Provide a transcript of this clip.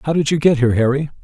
How did you get here, Harry?